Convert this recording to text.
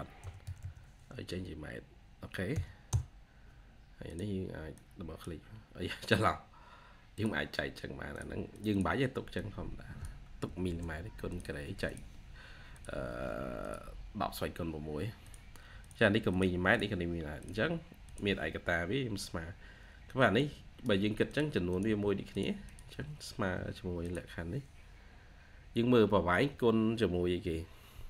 ở trên gì mệt ok này double click cho lòng nhưng mà chạy chẳng mà là nó dừng bãi tục chân không đã tục mình mà con cái đấy chạy đọc xoay con một mũi cho nên cái mình máy đi cái này mình là chắc miệt ai cái ta với mà các bạn ấy bởi dương kịch chắc chừng muốn đi môi đi kia chắc mà cho mùi lại khăn đấy nhưng mưa vào vải con cho mùi gì kì